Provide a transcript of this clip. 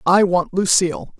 I want Lucille.